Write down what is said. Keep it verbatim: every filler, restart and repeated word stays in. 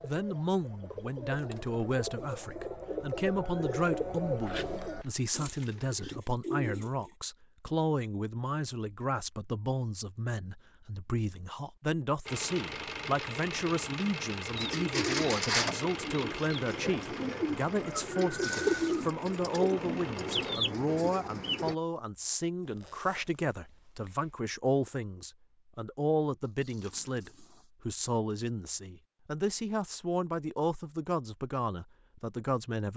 Then Mung went down into a waste of Afric, and came upon the drought Umbu, as he sat in the desert upon iron rocks, clawing with miserly grasp at the bones of men, and breathing hot. Then doth the sea, like venturous legions on the eve of war that exult to acclaim their chief, gather its force together from under all the winds, and roar and follow and sing and crash together to vanquish all things, and all at the bidding of Slid, whose soul is in the sea. And this he hath sworn by the oath of the gods of Pegana, that the gods may never